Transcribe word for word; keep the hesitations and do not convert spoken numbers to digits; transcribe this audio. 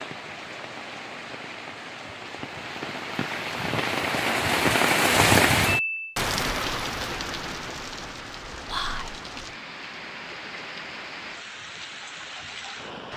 (no speech)